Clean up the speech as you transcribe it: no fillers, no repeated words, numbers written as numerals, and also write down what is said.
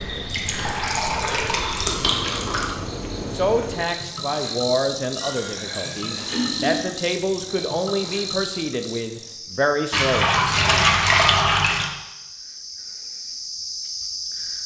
So taxed by wars and other difficulties that the tables could only be proceeded with very slowly.